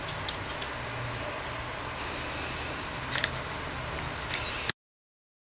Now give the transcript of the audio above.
(no speech)